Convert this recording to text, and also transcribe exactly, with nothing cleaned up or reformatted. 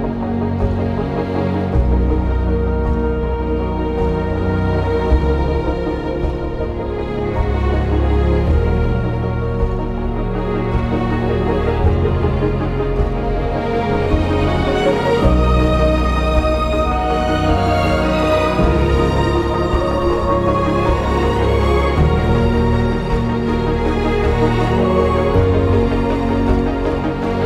(no speech)